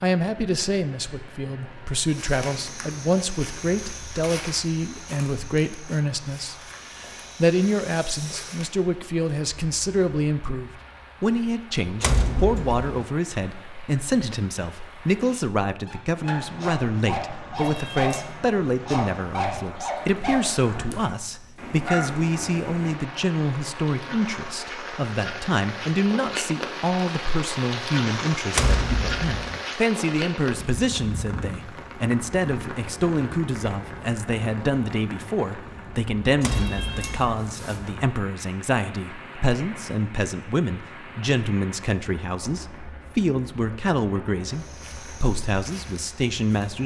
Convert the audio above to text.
I am happy to say Miss Wickfield pursued travels at once with great delicacy and with great earnestness, that in your absence Mr. Wickfield has considerably improved. When he had changed, poured water over his head, and scented himself, Nicholas arrived at the governor's rather late, but with the phrase, "better late than never," on his lips. It appears so to us, because we see only the general historic interest of that time, and do not see all the personal human interest that people had. "Fancy the Emperor's position," said they, and instead of extolling Kutuzov as they had done the day before, they condemned him as the cause of the Emperor's anxiety. Peasants and peasant women, gentlemen's country houses, fields where cattle were grazing, post houses with station masters